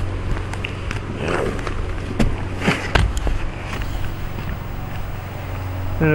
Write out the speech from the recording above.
(no speech)